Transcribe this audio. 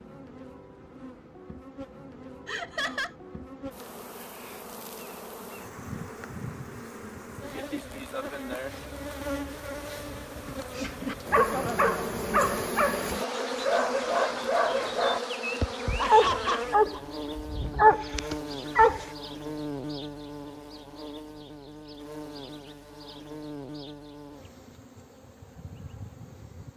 Get these bees up in there.